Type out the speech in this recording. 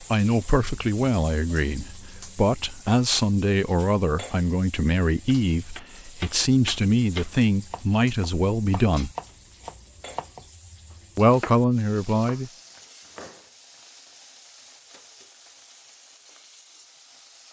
"I know perfectly well," I agreed, "but as some day or other I'm going to marry Eve, it seems to me the thing might as well be done." "Well, Colin," he replied,